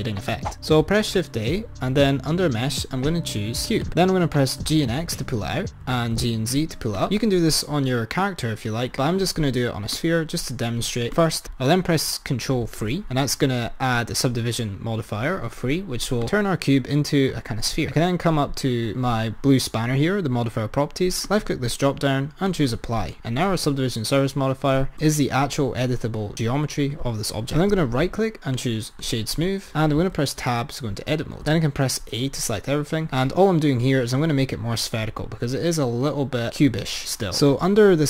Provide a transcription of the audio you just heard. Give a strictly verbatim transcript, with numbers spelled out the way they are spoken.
effect. So I'll press Shift A, and then under Mesh I'm going to choose Cube. Then I'm going to press G and X to pull out and G and Z to pull up. You can do this on your character if you like, but I'm just going to do it on a sphere just to demonstrate. First I'll then press Control Free, and that's going to add a subdivision modifier of free, which will turn our cube into a kind of sphere. I can then come up to my blue spanner here, the modifier properties, left click this drop down and choose Apply, and now our subdivision surface modifier is the actual editable geometry of this object. And I'm going to right click and choose Shade Smooth, and I'm going to press Tab to go into edit mode. Then I can press A to select everything, and all I'm doing here is I'm going to make it more spherical because it is a little bit cubish still. So under this